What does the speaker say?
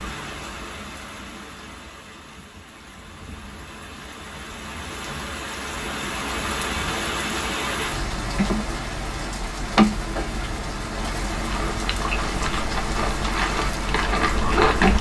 (no speech)